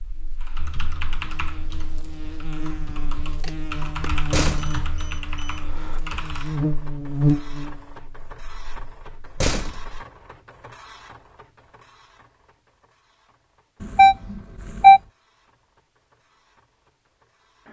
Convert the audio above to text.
(no speech)